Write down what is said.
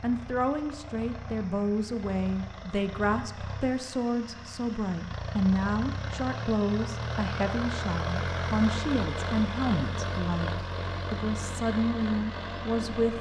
and throwing straight their bows away, they grasped their swords so bright, and now sharp blows, a heavy shower, on shields and helmets light. It was suddenly, was with